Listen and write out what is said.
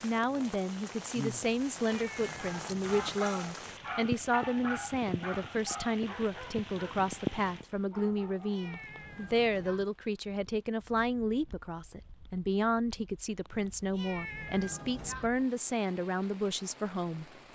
Now and then he could see the same slender footprints in the rich loam, and he saw them in the sand where the first tiny brook tinkled across the path from a gloomy ravine. There the little creature had taken a flying leap across it, and beyond he could see the prince no more, and his feet spurned the sand around the bushes for home.